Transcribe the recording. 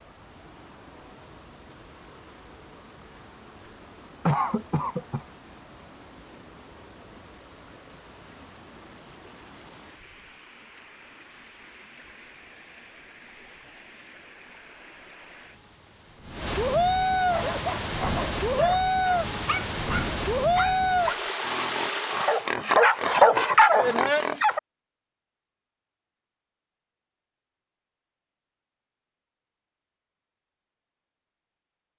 (no speech)